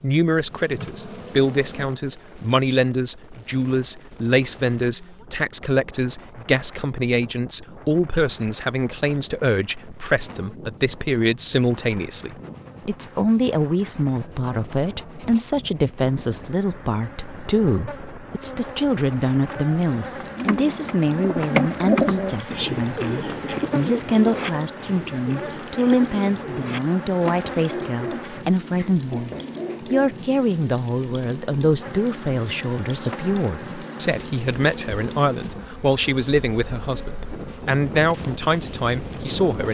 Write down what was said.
Numerous creditors, bill discounters, money lenders, jewelers, lace vendors, tax collectors, gas company agents, all persons having claims to urge, pressed them at this period simultaneously. It's only a wee small part of it, and such a defenseless little part, too. It's the children down at the mills. And this is Mary Whalen and Peter, she went on. As Mrs. Kendall clasped in turn, two limp hands belonging to a white-faced girl and a frightened boy. You're carrying the whole world on those two frail shoulders of yours. Said he had met her in Ireland while she was living with her husband, and now from time to time he saw her